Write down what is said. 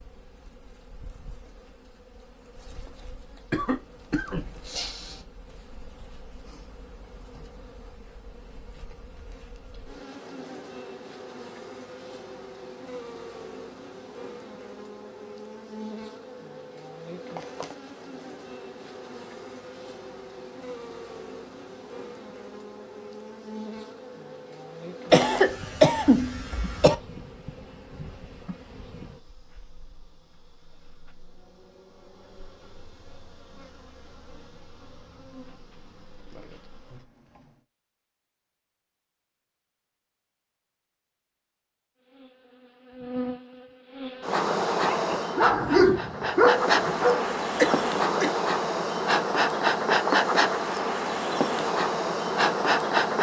(no speech)